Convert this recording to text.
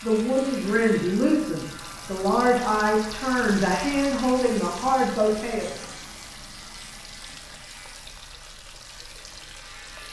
The wooden grin loosened, the large eyes turned, the hand holding the hard bouquet